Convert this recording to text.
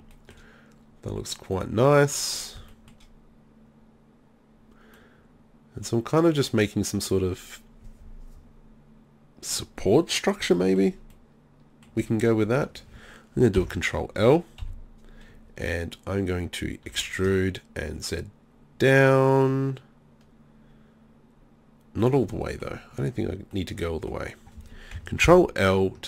That looks quite nice. And so I'm kind of just making some sort of support structure, maybe. We can go with that. I'm going to do a Control L. And I'm going to extrude and Z down. Not all the way though. I don't think I need to go all the way. Control L to